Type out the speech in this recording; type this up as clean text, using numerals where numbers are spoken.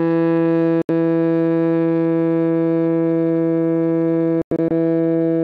(no speech)